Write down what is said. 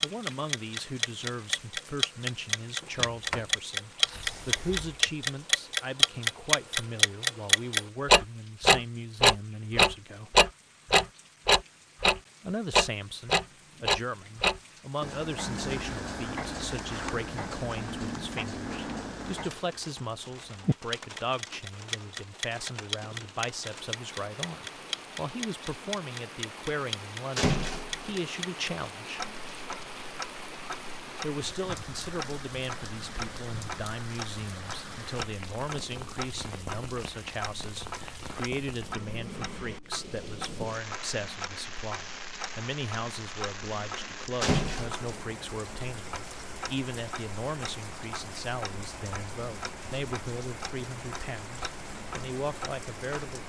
The one among these who deserves first mention is Charles Jefferson, with whose achievements I became quite familiar while we were working in the same museum many years ago. Another Samson, a German, among other sensational feats such as breaking coins with his fingers, used to flex his muscles and break a dog chain that had been fastened around the biceps of his right arm. While he was performing at the aquarium in London, he issued a challenge. There was still a considerable demand for these people in the dime museums until the enormous increase in the number of such houses created a demand for freaks that was far in excess of the supply, and many houses were obliged to close because no freaks were obtainable, even at the enormous increase in salaries then in vogue. Neighborhood of £300, and he walked like a veritable